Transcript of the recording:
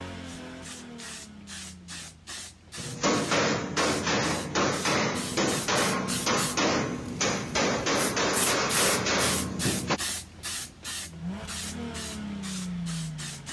(no speech)